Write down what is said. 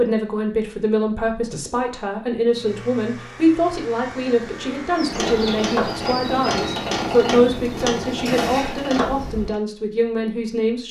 would never go and bid for the mill on purpose. Despite her, an innocent woman, we thought it likely enough that she had danced with him in their youth's wild eyes. For at those big dances she had often and often danced with young men whose names